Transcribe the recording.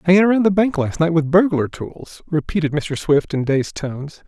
"Hanging around the bank last night with burglar tools," repeated Mr. Swift in dazed tones.